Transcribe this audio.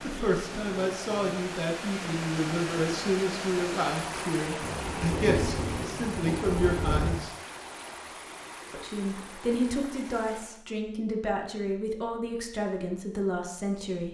The first time I saw you that evening, remember, as soon as we arrived here. Yes, simply from your eyes. Then he took to dice, drink and debauchery with all the extravagance of the last century.